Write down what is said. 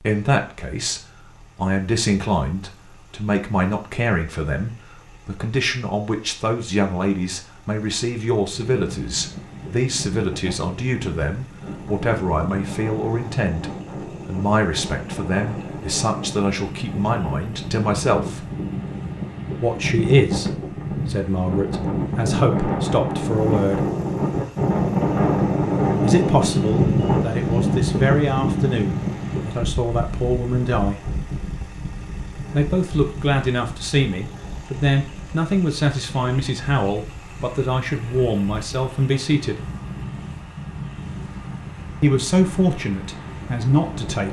In that case, I am disinclined to make my not caring for them the condition on which those young ladies may receive your civilities. These civilities are due to them, whatever I may feel or intend, and my respect for them is such that I shall keep my mind to myself. What she is, said Margaret, as Hope stopped for a word. Is it possible that it was this very afternoon that I saw that poor woman die? They both looked glad enough to see me, but then nothing would satisfy Mrs. Howell but that I should warm myself and be seated. He was so fortunate as not to take